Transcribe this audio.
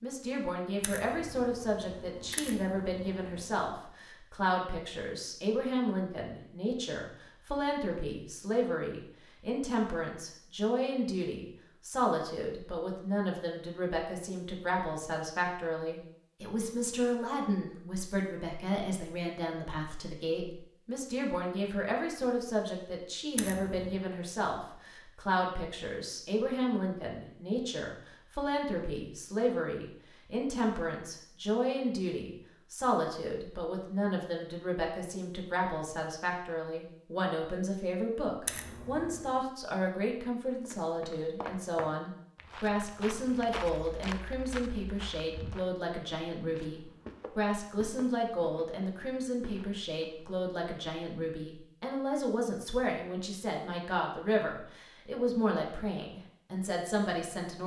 Miss Dearborn gave her every sort of subject that she had never been given herself: cloud pictures, Abraham Lincoln, nature, philanthropy, slavery, intemperance, joy and duty, solitude, but with none of them did Rebecca seem to grapple satisfactorily. "It was Mr. Aladdin," whispered Rebecca as they ran down the path to the gate. Miss Dearborn gave her every sort of subject that she had ever been given herself: cloud pictures, Abraham Lincoln, nature, philanthropy, slavery, intemperance, joy and duty, solitude, but with none of them did Rebecca seem to grapple satisfactorily. One opens a favorite book. One's thoughts are a great comfort in solitude, and so on. Grass glistened like gold, and the crimson paper shade glowed like a giant ruby. Grass glistened like gold, and the crimson paper shade glowed like a giant ruby. And Eliza wasn't swearing when she said, "My God, the river." It was more like praying, and said somebody sent an